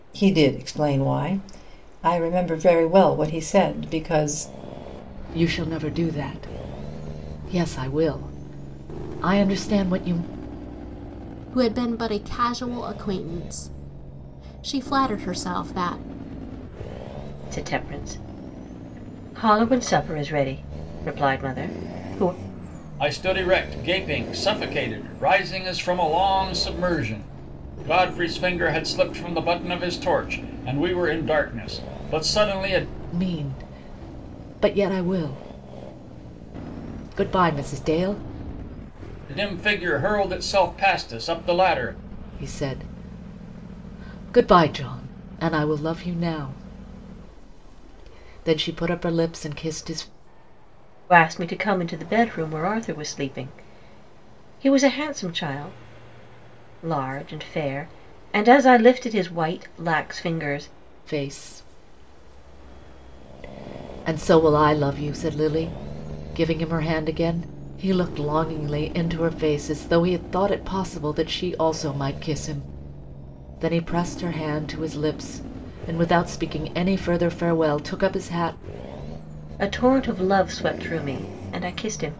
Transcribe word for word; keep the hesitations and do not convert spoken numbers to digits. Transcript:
He did explain why. I remember very well what he said, because... You shall never do that. Yes, I will. I understand what you... Who had been but a casual acquaintance. She flattered herself that... To Temperance. Holler when supper is ready, replied Mother, who... I stood erect, gaping, suffocated, rising as from a long submersion. Godfrey's finger had slipped from the button of his torch, and we were in darkness. But suddenly a... Mean. But yet I will. Goodbye, Missus Dale. The dim figure hurled itself past us, up the ladder. He said, Goodbye, John, and I will love you now. Then she put up her lips and kissed his... Who asked me to come into the bedroom where Arthur was sleeping. He was a handsome child, large and fair, and as I lifted his white, lax fingers... Face. And so will I love you, said Lily, giving him her hand again. He looked longingly into her face as though he had thought it possible that she also might kiss him. Then he pressed her hand to his lips, and without speaking any further farewell, took up his hat. A torrent of love swept through me, and I kissed him.